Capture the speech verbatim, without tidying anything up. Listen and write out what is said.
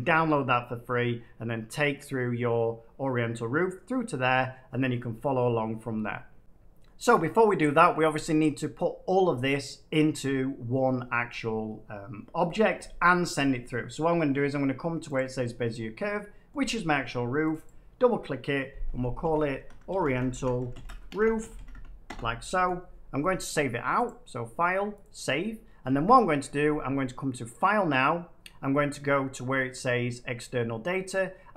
Download that for free and then take through your Oriental roof through to there, and then you can follow along from there. So before we do that, we obviously need to put all of this into one actual um, object and send it through. So what I'm going to do is I'm going to come to where it says Bezier curve, which is my actual roof, double click it, and we'll call it Oriental roof, like so. I'm going to save it out, so File, Save, and then what I'm going to do, I'm going to come to File now, I'm going to go to where it says External Data,